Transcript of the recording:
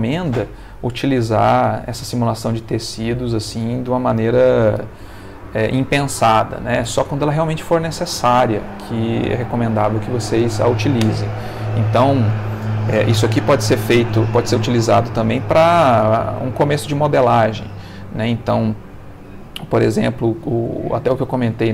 recomenda utilizar essa simulação de tecidos assim de uma maneira impensada, né? Só quando ela realmente for necessária que é recomendável que vocês a utilizem. Então isso aqui pode ser utilizado também para um começo de modelagem, né? Então, por exemplo, até o que eu comentei